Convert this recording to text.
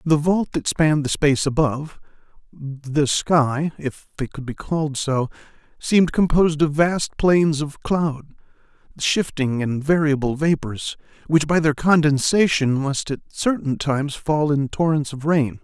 The vault that spanned the space above, the sky, if it could be called so, seemed composed of vast plains of cloud, shifting and variable vapors, which by their condensation must at certain times fall in torrents of rain.